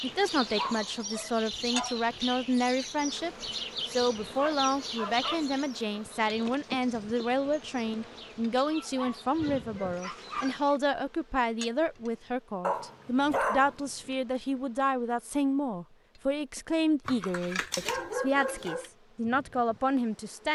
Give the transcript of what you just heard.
It does not take much of this sort of thing to wreck an ordinary friendship. So before long, Rebecca and Emma Jane sat in one end of the railway train and going to and from Riverboro, and Huldah occupied the other with her court. The monk doubtless feared that he would die without saying more, for he exclaimed eagerly, "Sviatskis did not call upon him to stand